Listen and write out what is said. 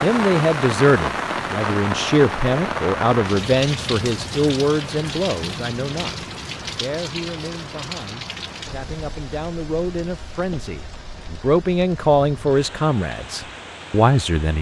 Him they had deserted, whether in sheer panic or out of revenge for his ill words and blows, I know not. There he remained behind, tapping up and down the road in a frenzy, groping and calling for his comrades. Wiser than he